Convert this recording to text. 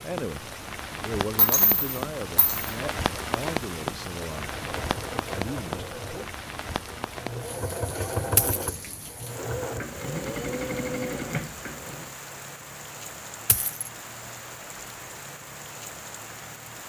Anyway, there was an undeniable ambulance in the line.